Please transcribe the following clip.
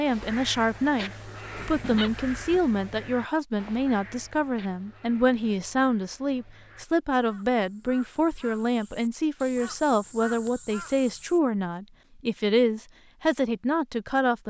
lamp and a sharp knife. Put them in concealment that your husband may not discover them, and when he is sound asleep, slip out of bed, bring forth your lamp, and see for yourself whether what they say is true or not. If it is, hesitate not to cut off